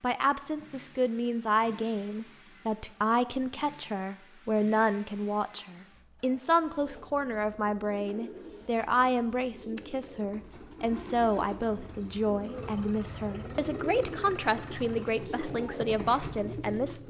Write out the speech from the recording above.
By absence this good means I gain, that I can catch her where none can watch her. In some close corner of my brain, there I embrace and kiss her, and so I both enjoy and miss her. There's a great contrast between the great bustling city of Boston and this